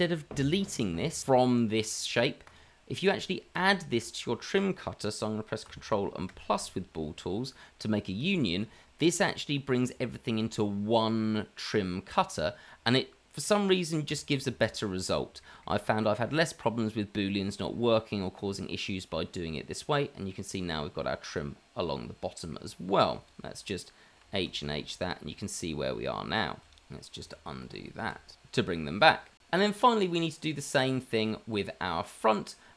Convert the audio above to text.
instead of deleting this from this shape, if you actually add this to your trim cutter, so I'm going to press Ctrl and plus with ball tools to make a union, this actually brings everything into one trim cutter, and it for some reason just gives a better result. I've found I've had less problems with booleans not working or causing issues by doing it this way, and you can see now we've got our trim along the bottom as well. Let's just H and H that, and you can see where we are now. Let's just undo that to bring them back. And then finally we need to do the same thing with our front,